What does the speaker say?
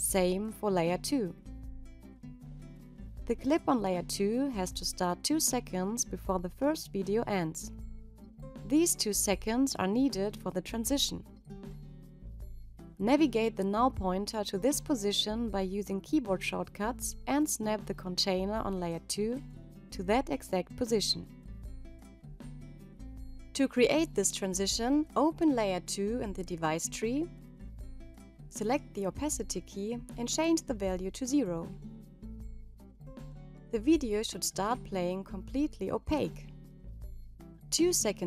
Same for layer 2. The clip on layer 2 has to start 2 seconds before the first video ends. These 2 seconds are needed for the transition. Navigate the Now pointer to this position by using keyboard shortcuts and snap the container on layer 2 to that exact position. To create this transition, open layer 2 in the device tree, select the opacity key and change the value to 0. The video should start playing completely opaque. 2 seconds